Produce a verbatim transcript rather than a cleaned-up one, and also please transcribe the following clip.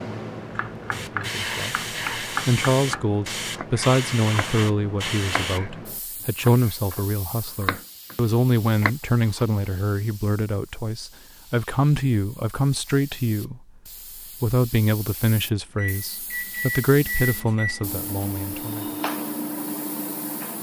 And Charles Gould, besides knowing thoroughly what he was about, had shown himself a real hustler. It was only when, turning suddenly to her, he blurted out twice, "I've come to you, I've come straight to you," without being able to finish his phrase, that the great pitifulness of that lonely and tormented